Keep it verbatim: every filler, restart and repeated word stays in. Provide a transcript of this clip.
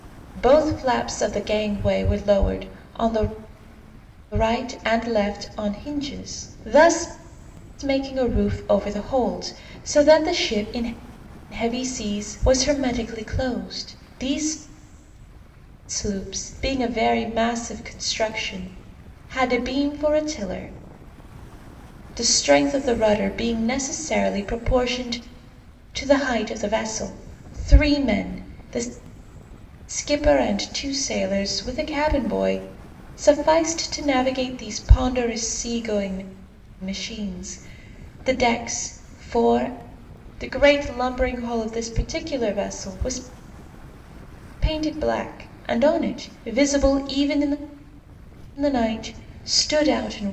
Both flaps of the gangway were lowered, on the right and left on hinges, thus making a roof over the hold, so that the ship in heavy seas was hermetically closed. These sloops, being a very massive construction, had a beam for a tiller, the strength of the rudder being necessarily proportioned to the height of the vessel. Three men, the skipper and two sailors with a cabin boy, sufficed to navigate these ponderous sea-going machines. The decks, for the great lumbering hull of this particular vessel was painted black, and on it, visible even in the night, stood out in